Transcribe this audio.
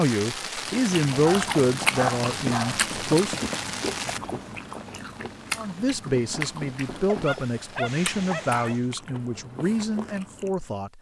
value is in those goods that are in close. On this basis may be built up an explanation of values in which reason and forethought